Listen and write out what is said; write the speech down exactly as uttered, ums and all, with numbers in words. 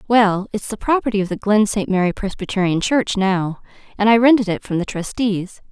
Well, it's the property of the Glen Saint Mary Presbyterian Church now, and I rented it from the trustees.